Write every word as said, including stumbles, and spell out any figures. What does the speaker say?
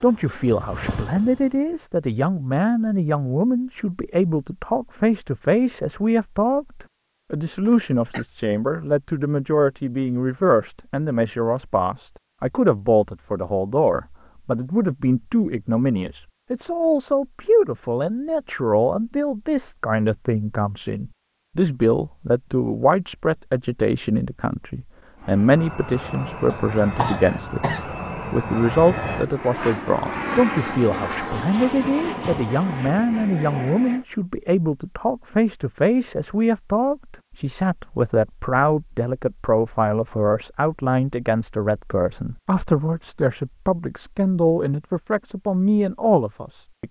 Don't you feel how splendid it is that a young man and a young woman should be able to talk face to face as we have talked?" A dissolution of this chamber led to the majority being reversed, and the measure was passed. I could have bolted for the hall door, but it would have been too ignominious. "It's all so beautiful and natural until this kind of thing comes in." This bill led to widespread agitation in the country, and many petitions were presented against it, with the result that it was withdrawn. Don't you feel how splendid it is that a young man and a young woman should be able to talk face to face as we have talked? She sat with that proud, delicate profile of hers outlined against the red curtain. "Afterwards there's a public scandal, and it reflects upon me and all of us.